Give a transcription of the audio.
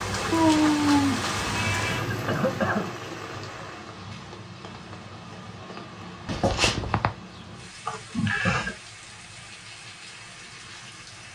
(no speech)